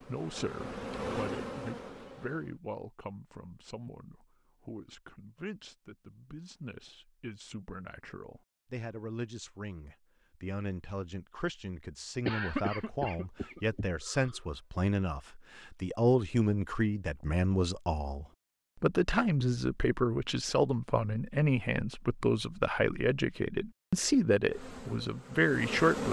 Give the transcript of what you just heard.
No, sir, but it might very well come from someone who is convinced that the business is supernatural. They had a religious ring. The unintelligent Christian could sing them without a qualm, yet their sense was plain enough. The old human creed that man was all. But the Times is a paper which is seldom found in any hands but those of the highly educated. See that it was a very short